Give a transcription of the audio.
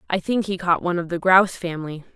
I think he caught one of the grouse family.